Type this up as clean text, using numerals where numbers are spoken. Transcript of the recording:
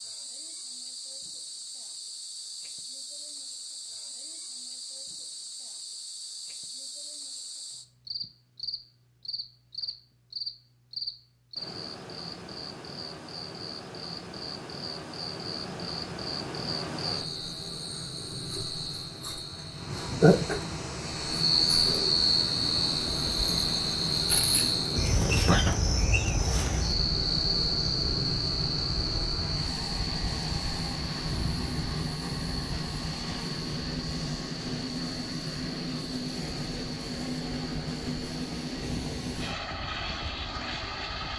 (no speech)